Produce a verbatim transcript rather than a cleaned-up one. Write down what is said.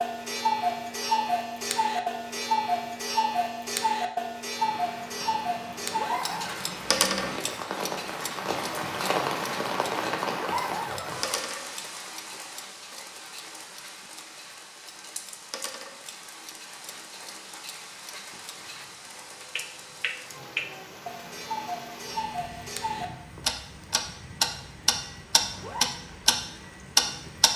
(no speech)